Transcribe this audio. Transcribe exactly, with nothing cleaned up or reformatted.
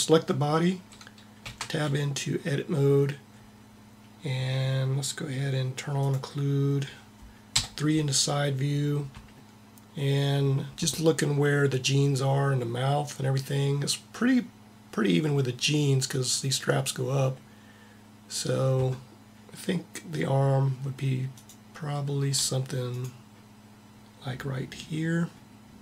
Select the body, tab into edit mode, and let's go ahead and turn on occlude, three into side view, and just looking where the jeans are in the mouth and everything. It's pretty pretty even with the jeans because these straps go up. So I think the arm would be probably something like right here.